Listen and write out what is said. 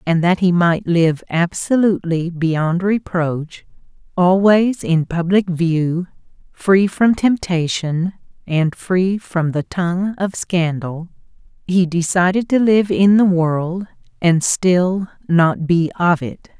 and that he might live absolutely beyond reproach, always in public view, free from temptation, and free from the tongue of scandal, he decided to live in the world and still not be of it.